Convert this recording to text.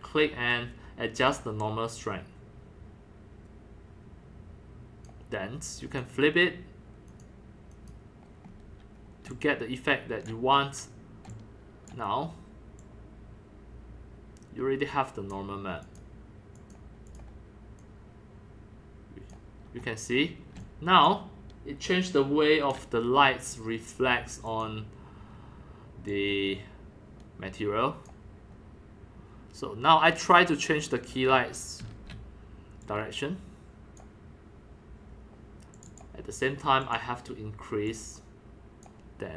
Click and adjust the normal strength. Then you can flip it to get the effect that you want. Now you already have the normal map. You can see now it changed the way of the lights reflects on the material. So now I try to change the key lights direction. At the same time, I have to increase